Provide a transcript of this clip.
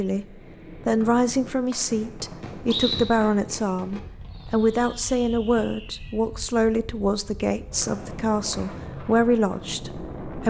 Then rising from his seat, he took the baronet's arm, and without saying a word, walked slowly towards the gates of the castle where he lodged,